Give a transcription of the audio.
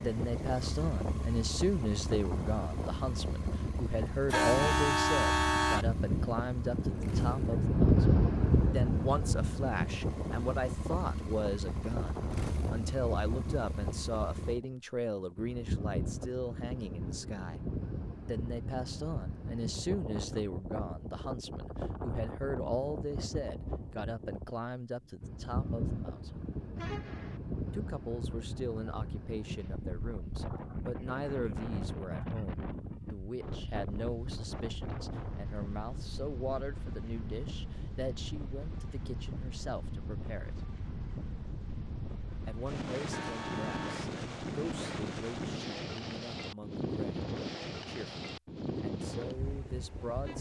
Then they passed on, and as soon as they were gone, the huntsman, who had heard all they said, got up and climbed up to the top of the mountain. Then once a flash, and what I thought was a gun, until I looked up and saw a fading trail of greenish light still hanging in the sky. Then they passed on, and as soon as they were gone, the huntsman, who had heard all they said, got up and climbed up to the top of the mountain. 2 couples were still in occupation of their rooms, but neither of these were at home. The witch had no suspicions, and her mouth so watered for the new dish that she went to the kitchen herself to prepare it. At one place came grass, a ghostly great sheep moving up among the grain, cheerful, and so this broad